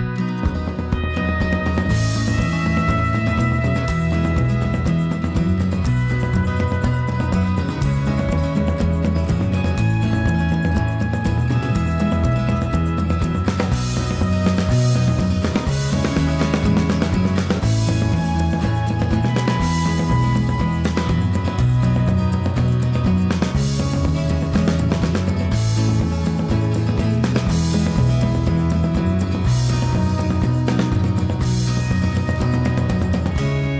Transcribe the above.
(no speech)